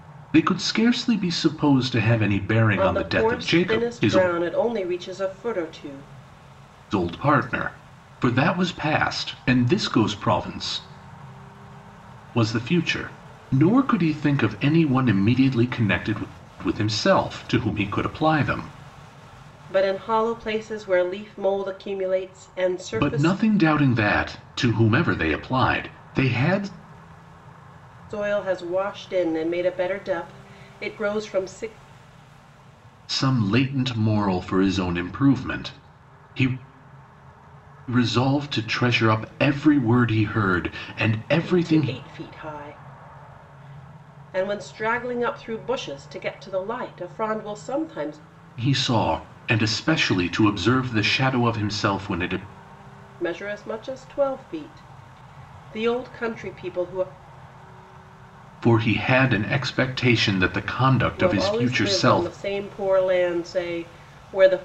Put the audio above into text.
They could scarcely be supposed to have any bearing on the death of Jacob, his brown, it only reaches a foot or two. Old partner, for that was past, and Visco's province was the future. Nor could he think of anyone immediately connected with himself to whom he could apply them. But in hollow places where leaf mold accumulates and surface... But nothing doubting that, to whomever they applied, they had... Soil has washed in and made a better depth. It grows from some latent moral for his own improvement. He resolved to treasure up every word he heard and everything... 8 feet high. And when straggling up through bushes to get to the light, a frond will sometimes... He saw, and especially to observe the shadow of himself when it... measure as much as 12 feet. The old country people who... For he had an expectation that the conduct of his future self... the same poor land, say, where the